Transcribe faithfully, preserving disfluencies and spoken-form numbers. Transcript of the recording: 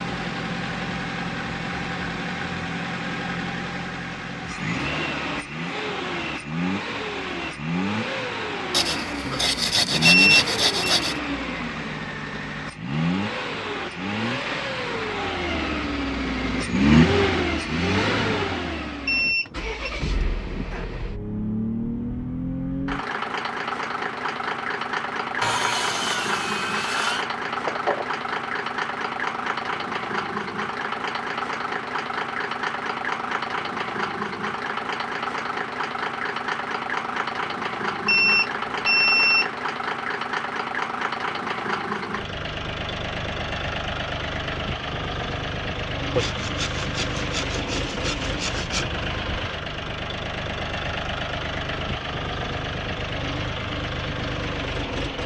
(no speech)